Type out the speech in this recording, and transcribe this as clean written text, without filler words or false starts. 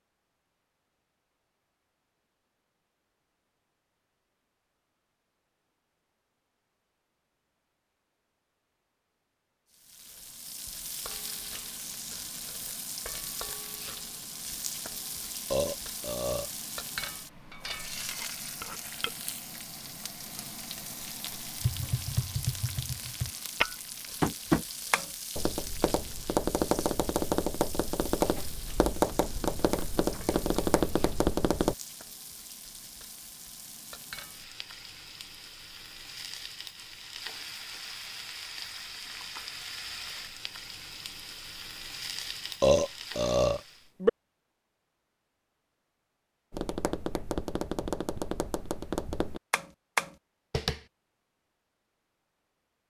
(no speech)